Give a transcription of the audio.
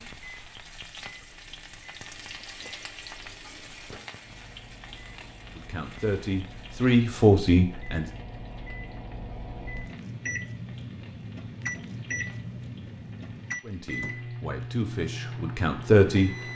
Count 30, 3, 40, and... Wave 2 fish would count 30.